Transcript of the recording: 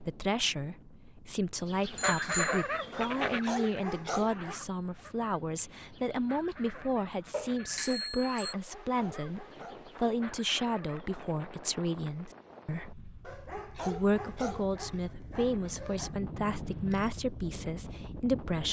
The treasure seemed to light up the wood far and near, and the gaudy summer flowers that a moment before had seemed so bright and splendid fell into shadow before its radiance. The work of a goldsmith famous for his fantastic masterpieces in the precious